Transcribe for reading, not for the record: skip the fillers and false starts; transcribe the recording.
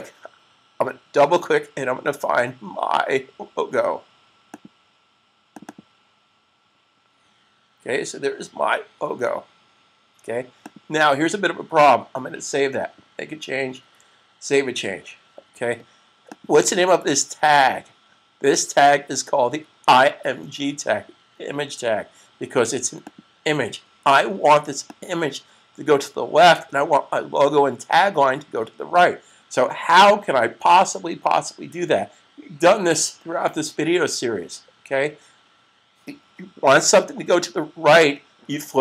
I'm going to double click and I'm going to find my logo. Okay, so there's my logo. Okay, now here's a bit of a problem. I'm going to save that, make a change, save a change. Okay, what's the name of this tag? This tag is called the IMG tag, image tag, because it's an image. I want this image to go to the left, and I want my logo and tagline to go to the right. So how can I possibly do that? We've done this throughout this video series. Okay, you want something to go to the right, you flip